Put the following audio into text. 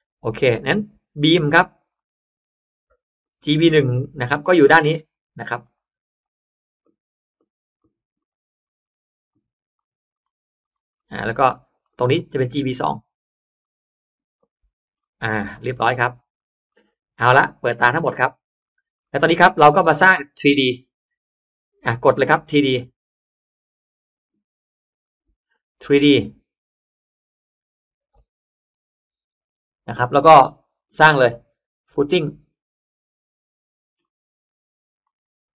โอเคนั้น beam ครับ GB1 นะครับก็อยู่ด้านนี้นะครับแล้วก็ตรงนี้จะเป็น GB2 เรียบร้อยครับเอาละเปิดตาทั้งหมดครับแล้วตอนนี้ครับเราก็มาสร้าง 3D กดเลยครับ 3D นะครับแล้วก็สร้างเลย footing